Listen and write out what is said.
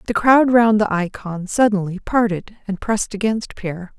The crowd round the icon suddenly parted and pressed against Pierre.